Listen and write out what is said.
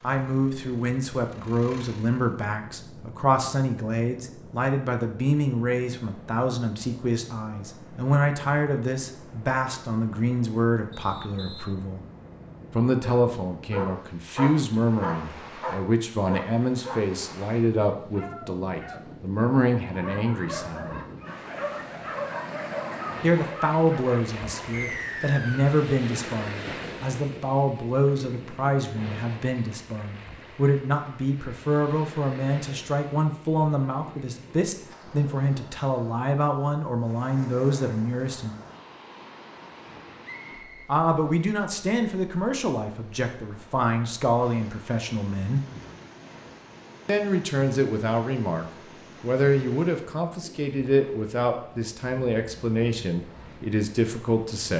I move through windswept groves of limber backs, across sunny glades, lighted by the beaming rays from 1,000 obsequious eyes, and when I tired of this, basked on the green's word of popular approval. From the telephone came a confused murmuring, at which von Emmen's face lighted up with delight. The murmuring had an angry sound. They are the foul blows of the spirit that have never been disbarred, as the foul blows of the prize ring have been disbarred. Would it not be preferable for a man to strike one full on the mouth with his fist than for him to tell a lie about one or malign those that are nearest him? Ah, but we do not stand for the commercial life, object the refined, scholarly, and professional men. Then returns it without remark. Whether he would have confiscated it without this timely explanation, it is difficult to say.